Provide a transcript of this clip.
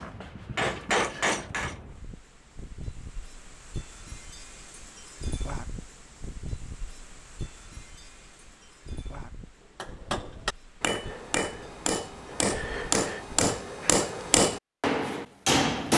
(no speech)